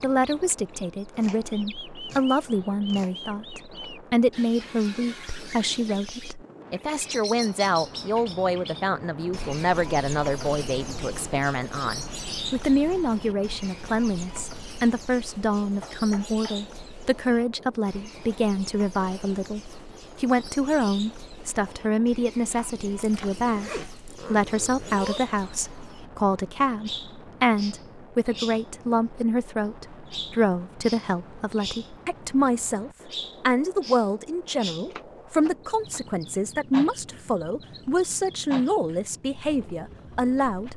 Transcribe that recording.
The letter was dictated and written, a lovely one, Mary thought, and it made her weep as she wrote it. If Esther wins out, the old boy with the Fountain of Youth will never get another boy baby to experiment on. With the mere inauguration of cleanliness and the first dawn of coming order, the courage of Letty began to revive a little. She went to her own, stuffed her immediate necessities into a bag, let herself out of the house, called a cab, and, with a great lump in her throat, drove to the help of Letty. Protect myself, and the world in general, from the consequences that must follow were such lawless behavior allowed